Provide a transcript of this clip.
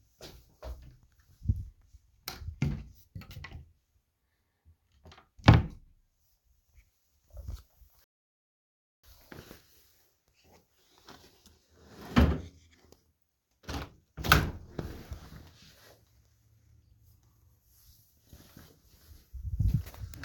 (no speech)